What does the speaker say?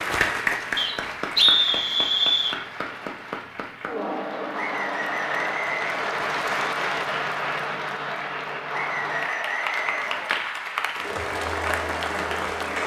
(no speech)